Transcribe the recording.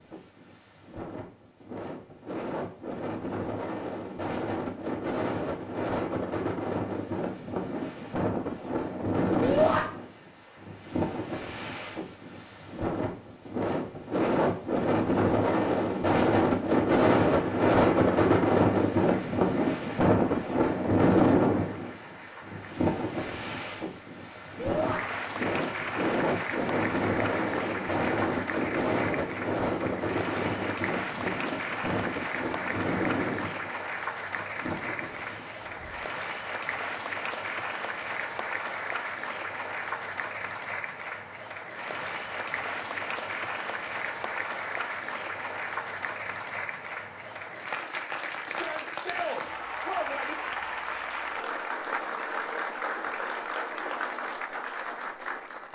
(no speech)